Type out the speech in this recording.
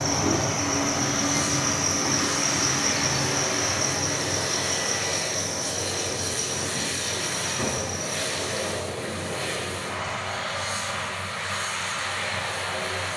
(no speech)